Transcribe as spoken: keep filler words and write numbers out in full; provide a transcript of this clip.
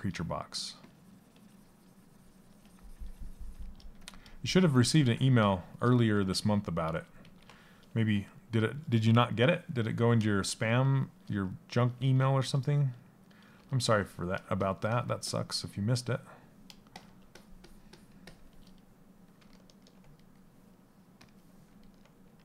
creature box. You should have received an email earlier this month about it. Maybe did it? Did you not get it? Did it go into your spam, your junk email or something? I'm sorry for that. About that. That sucks if you missed it.